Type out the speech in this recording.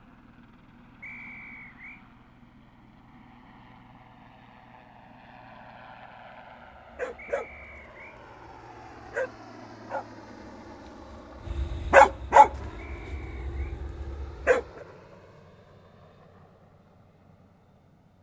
(no speech)